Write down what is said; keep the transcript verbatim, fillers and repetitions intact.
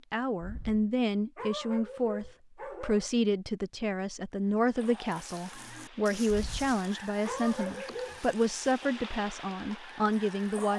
hour, and then, issuing forth, proceeded to the terrace at the north of the castle, where he was challenged by a sentinel, but was suffered to pass on, on giving the watch